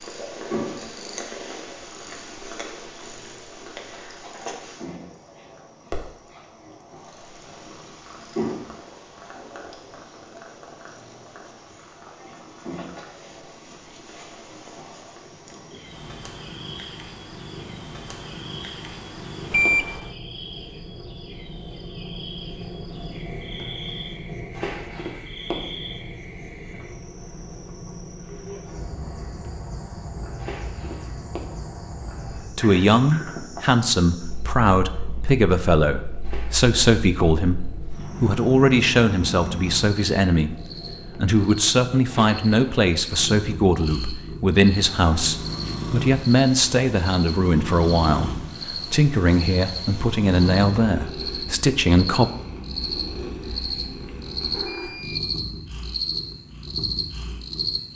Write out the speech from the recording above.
To a young, handsome, proud pig of a fellow, so Sophie called him, who had already shown himself to be Sophie's enemy, and who would certainly find no place for Sophie Gordeloup within his house. But yet men stay the hand of ruin for a while, tinkering here and putting in a nail there, stitching and cobbling.